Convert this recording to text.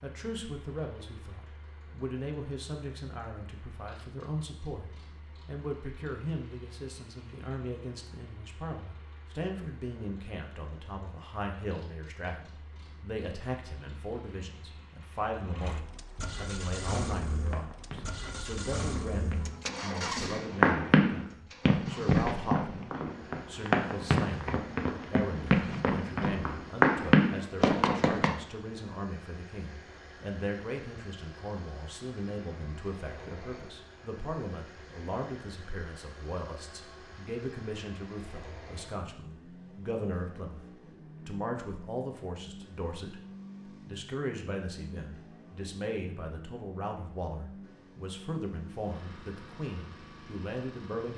A truce with the rebels, he thought, would enable his subjects in Ireland to provide for their own support, and would procure him the assistance of the army against the English Parliament. Stanford being encamped on the top of a high hill near Stratton, they attacked him in 4 divisions at 5 in the morning, having lain all night with their arms. Sir Dudley Granville, the most beloved man of the country, Sir Ralph Hopton, Sir Nicholas Slander, Arundel, and Tremaine undertook as their own charges to raise an army for the king, and their great interest in Cornwall soon enabled them to effect their purpose. The Parliament, alarmed at this appearance of royalists, gave a commission to Ruthven, a Scotchman, governor of Plymouth, to march with all the forces to Dorset. Discouraged by this event, dismayed by the total rout of Waller, was further informed that the Queen, who landed in Burlington